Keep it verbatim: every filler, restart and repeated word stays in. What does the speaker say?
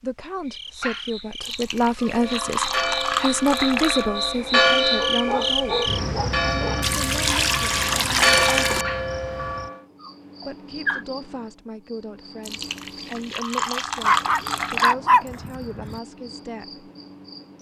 "The Count," said Gilbert, with laughing emphasis, "has not been visible since he entered yonder doorway. But keep the door fast, my good old friend, and admit no stranger, for those who can tell you that Musk is dead."